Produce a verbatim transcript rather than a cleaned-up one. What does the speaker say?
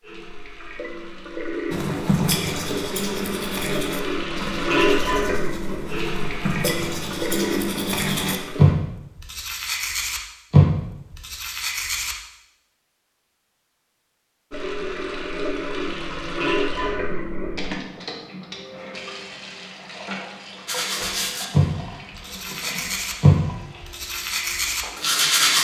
(no speech)